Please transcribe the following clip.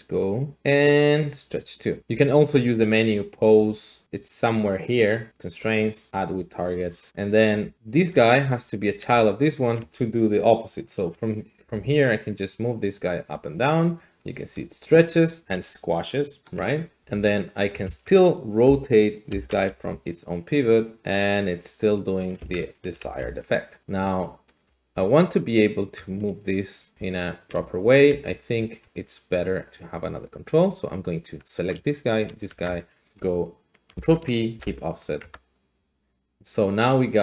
go and stretch 2. You can also use the menu pose. It's somewhere here, constraints, add with targets. And then this guy has to be a child of this one to do the opposite. So from here, I can just move this guy up and down. You can see it stretches and squashes, right? And then I can still rotate this guy from its own pivot and it's still doing the desired effect. Now, I want to be able to move this in a proper way. I think it's better to have another control. So I'm going to select this guy, go Control P, keep offset. So now we got